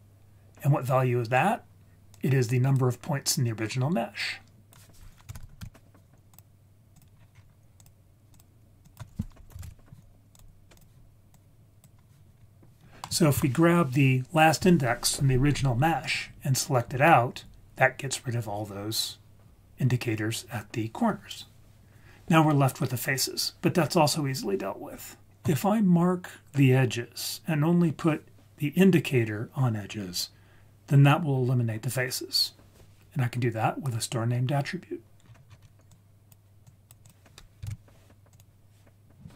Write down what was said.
And what value is that? It is the number of points in the original mesh. So if we grab the last index from the original mesh and select it out, that gets rid of all those indicators at the corners. Now we're left with the faces, but that's also easily dealt with. If I mark the edges and only put the indicator on edges, then that will eliminate the faces. And I can do that with a store named attribute.